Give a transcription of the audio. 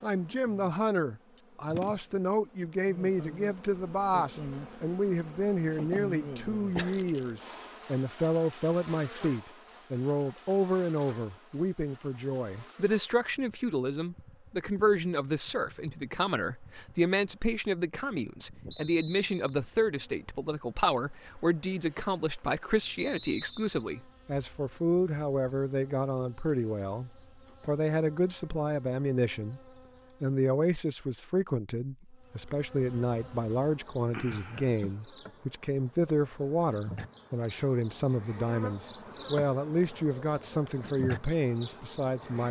I'm Jim the Hunter. I lost the note you gave me to give to the boss, and we have been here nearly 2 years." And the fellow fell at my feet and rolled over and over, weeping for joy. The destruction of feudalism, the conversion of the serf into the commoner, the emancipation of the communes, and the admission of the Third Estate to political power were deeds accomplished by Christianity exclusively. As for food, however, they got on pretty well, for they had a good supply of ammunition, and the oasis was frequented, especially at night, by large quantities of game, which came thither for water when I showed him some of the diamonds. "Well, at least you have got something for your pains besides my